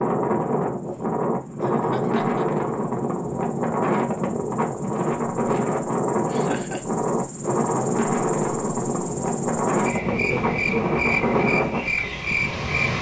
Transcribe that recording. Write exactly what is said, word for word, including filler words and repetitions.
(no speech)